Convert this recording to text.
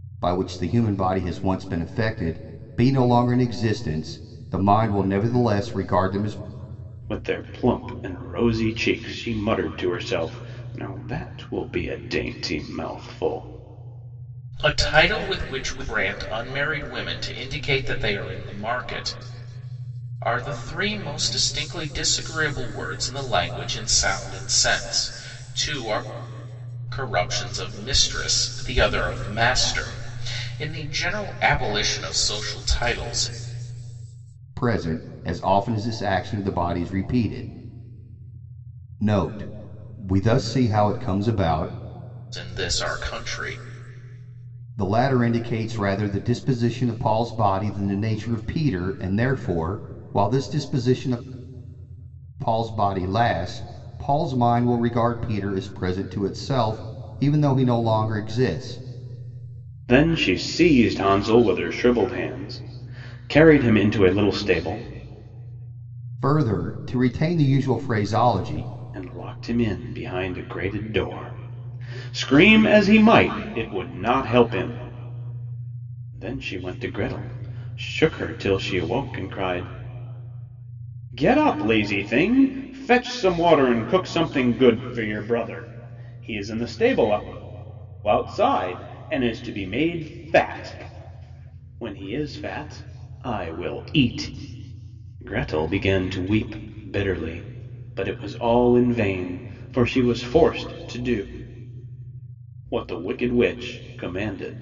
by which the human body has once been affected, be no longer in existence, the mind will nevertheless regard them as... With their plump and rosy cheeks, she muttered to herself, "Now that will be a dainty mouthful." A title with which we grant unmarried women to indicate that they are in the market are the three most distinctly disagreeable words in the language in sound and sense. Two are corruptions of mistress, the other of master. In the general abolition of social titles, present as often as this action of the body is repeated. Note: we thus see how it comes about in this our country. The latter indicates rather the disposition of Paul's body than the nature of Peter, and therefore, while this disposition of Paul's body lasts, Paul's mind will regard Peter as present to itself, even though he no longer exists. Then she seized Hansel with her shriveled hands, carried him into a little stable. Further, to retain the usual phraseology, and locked him in behind a grated door. Scream as he might, it would not help him. Then she went to Gretel, shook her till she awoke, and cried, "Get up, lazy thing! Fetch some water and cook something good for your brother. He is in the stable outside, and is to be made fat. When he is fat, I will eat." Gretel began to weep bitterly, but it was all in vain, for she was forced to do what the wicked witch commanded.